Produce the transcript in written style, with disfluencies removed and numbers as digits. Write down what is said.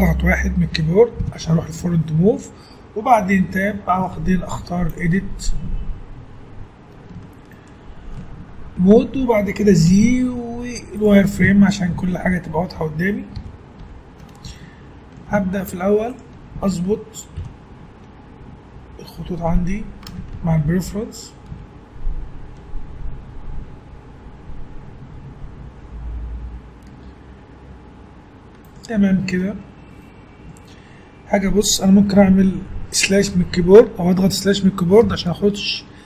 اضغط 1 من الكيبورد عشان اروح الفورنت موف، وبعدين تاب واخدين اختار الايديت مود، وبعد كده زي والواير فريم عشان كل حاجه تبقى واضحه قدامي. هبدا في الاول اظبط الخطوط عندي مع البريفرنس، تمام كده. حاجه بص، انا ممكن اعمل سلاش من الكيبورد او اضغط سلاش من الكيبورد عشان اخدش